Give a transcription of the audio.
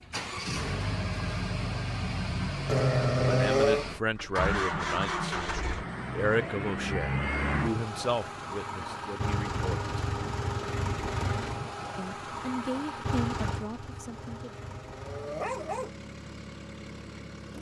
An eminent French writer of the 9th century, Eric of O'Shea, who himself witnessed what he reported. And gave him a drop of something to drink.